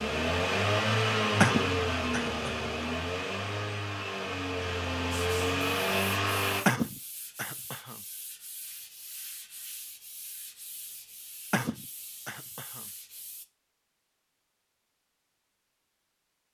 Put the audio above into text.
(no speech)